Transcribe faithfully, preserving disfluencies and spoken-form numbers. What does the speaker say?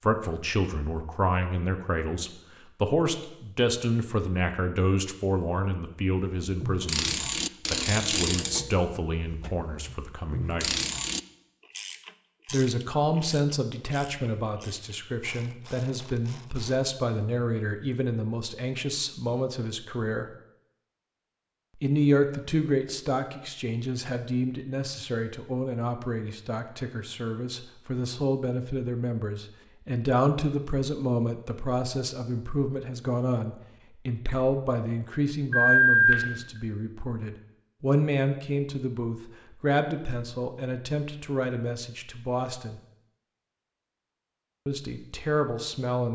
Fretful children were crying in their cradles. The horse destined for the knacker dozed forlorn in the field of his imprisonment. The cats waited stealthily in corners for the coming night. There is a calm sense of detachment about this description that has been possessed by the narrator even in the most anxious moments of his career. In New York, the two great stock exchanges have deemed it necessary to own and operate a stock ticker service for the sole benefit of their members, and down to the present moment the process of improvement has gone on, impelled by the increasing volume of business to be reported. One man came to the booth, grabbed a pencil, and attempted to write a message to Boston. There was a terrible smell in